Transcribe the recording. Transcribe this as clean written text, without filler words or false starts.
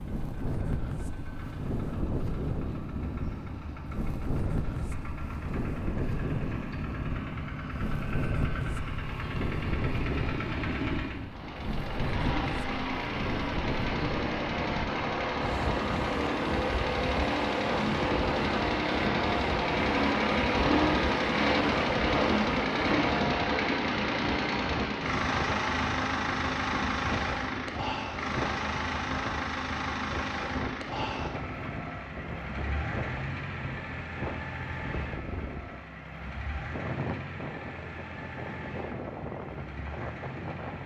(no speech)